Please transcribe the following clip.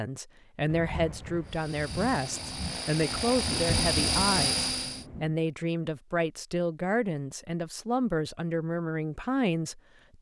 and their heads drooped on their breasts, and they closed their heavy eyes. And they dreamed of bright, still gardens, and of slumbers under murmuring pines,